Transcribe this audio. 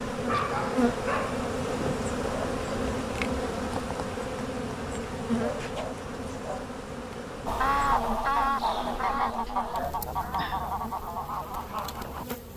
(no speech)